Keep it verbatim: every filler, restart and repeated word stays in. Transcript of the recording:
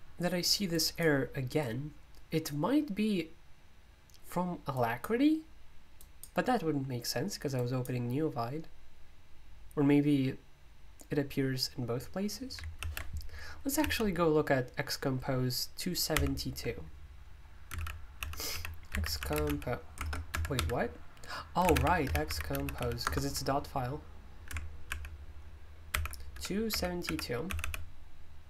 that I see this error again, it might be from Alacritty, but that wouldn't make sense because I was opening Neovide. Or maybe it appears in both places. Let's actually go look at Xcompose two seventy-two. Xcompose, wait, what? Oh, right, Xcompose, because it's a dot file. two seventy-two.